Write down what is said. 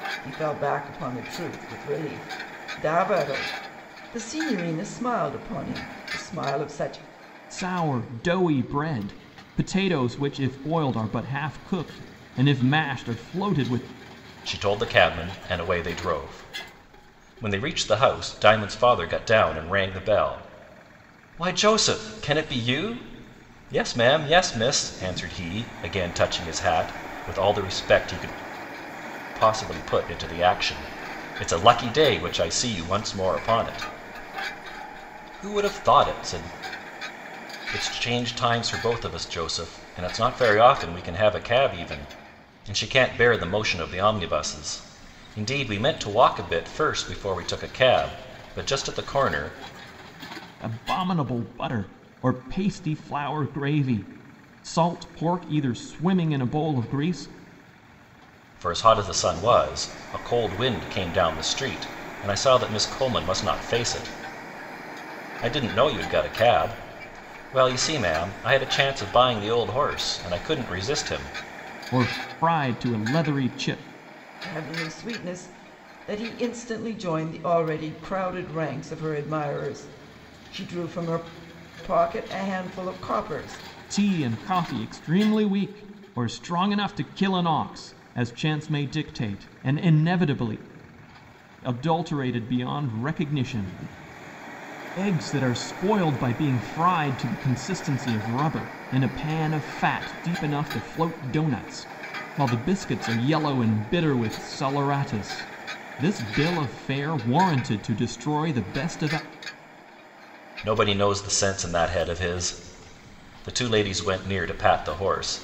He fell back upon the truth with relief. D'Alberto. The signorina smiled upon him, a smile of such sour, doughy bread, potatoes which if boiled are but half cooked, and if mashed are floated with... She told the cabman, and away they drove. When they reached the house, Diamond's father got down and rang the bell. "Why, Joseph, can it be you?" "Yes, ma'am, yes, miss," answered he, again touching his hat, with all the respect he could possibly put into the action. "It's a lucky day which I see you once more upon it." "Who would have thought it?" said. "It's changed times for both of us, Joseph, and it's not very often we can have a cab even, and she can't bear the motion of the omnibuses. Indeed, we meant to walk a bit first before we took a cab, but just at the corner..." "Abominable butter, or pasty flour gravy, salt pork either swimming in a bowl of grease." For as hot as the sun was, a cold wind came down the street, and I saw that Miss Coleman must not face it. "I didn't know you had got a cab." "Well, you see, ma'am, I had a chance of buying the old horse, and I couldn't resist him." "Or fried to a leathery chip." Heavenly sweetness, that he instantly joined the already crowded ranks of her admirers. She drew from her pocket a handful of coppers. "Tea and coffee extremely weak, or strong enough to kill an ox, as chance may dictate, and inevitably adulterated beyond recognition. Eggs that are spoiled by being fried to the consistency of rubber, in a pan of fat deep enough to float donuts, while the biscuits are yellow and bitter with saleratus. This bill of fare warranted to destroy the best of it." Nobody knows the sense in that head of his. The two ladies went near to pat the horse,